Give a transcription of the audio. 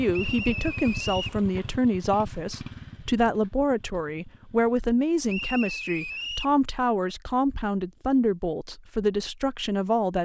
he betook himself from the attorney's office to that laboratory where with amazing chemistry Tom Towers compounded thunderbolts for the destruction of all that